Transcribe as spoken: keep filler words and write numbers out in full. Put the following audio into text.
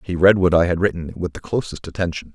He read what I had written with the closest attention.